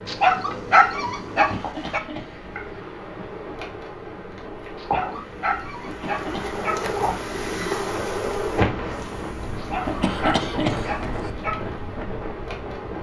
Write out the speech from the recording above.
(no speech)